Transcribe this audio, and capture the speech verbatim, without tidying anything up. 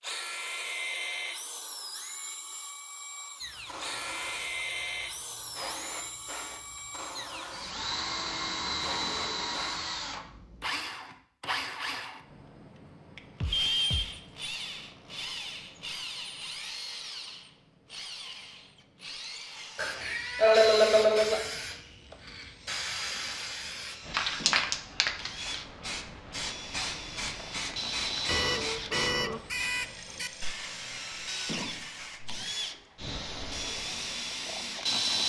(no speech)